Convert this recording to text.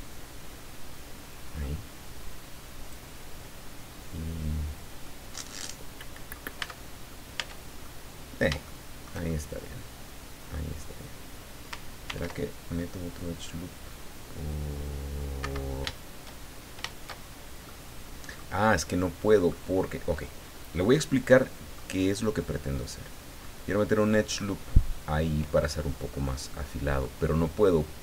Đấy. Ahí está bien. Ahí está bien. ¿Será que meto otro edge loop? Es que no puedo porque... Ok, le voy a explicar qué es lo que pretendo hacer. Quiero meter un edge loop ahí para hacer un poco más afilado, pero no puedo